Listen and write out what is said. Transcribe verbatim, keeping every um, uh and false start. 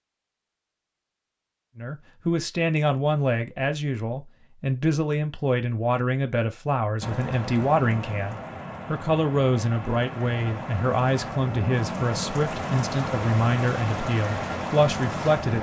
Who was standing on one leg as usual and busily employed in watering a bed of flowers with an empty watering can. Her color rose in a bright wave and her eyes clung to his for a swift instant of reminder and appeal. Blush reflected it